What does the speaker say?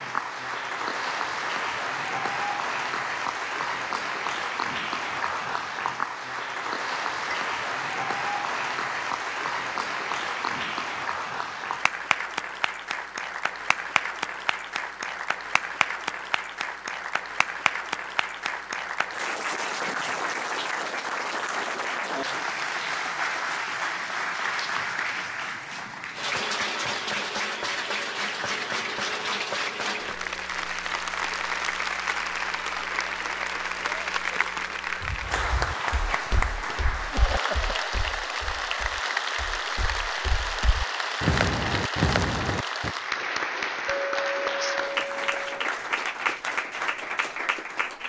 (no speech)